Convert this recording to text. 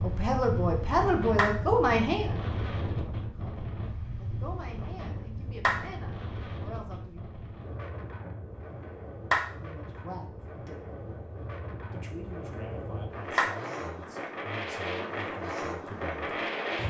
Oh, Peddler Boy, let go my hand. Let go my hand and give me a banana, or else I'll give you pretty much flat. The treaty was ratified by Star Trades, and it's all lifted up to bed.